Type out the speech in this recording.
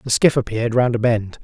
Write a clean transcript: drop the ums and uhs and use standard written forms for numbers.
The skiff appeared round a bend.